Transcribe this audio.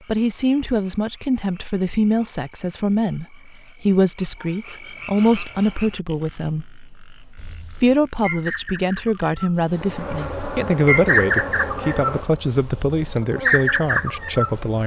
but he seemed to have as much contempt for the female sex as for men. He was discreet, almost unapproachable with them. Fyodor Pavlovich began to regard him rather differently. I can't think of a better way to keep out of the clutches of the police and their silly charge, chuckled the lawyer.